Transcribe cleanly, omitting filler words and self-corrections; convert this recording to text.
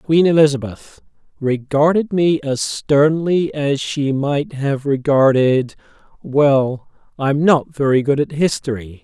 Queen Elizabeth regarded me as sternly as she might have regarded, well, I'm not very good at history.